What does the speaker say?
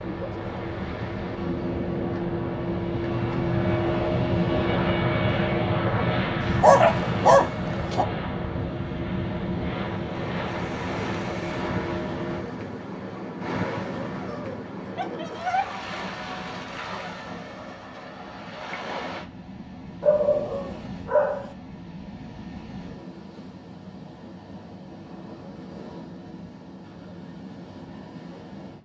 (no speech)